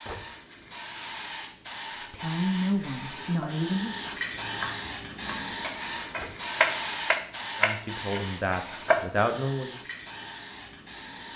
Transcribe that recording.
Telling no one, not even his... Once you told him that, without knowing.